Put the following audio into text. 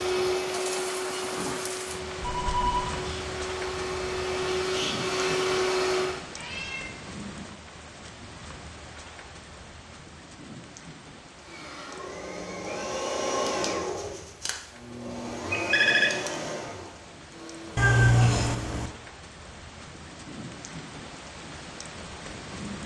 (no speech)